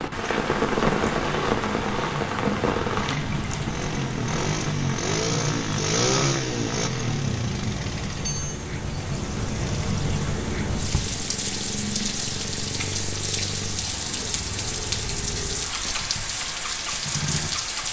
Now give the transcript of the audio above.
(no speech)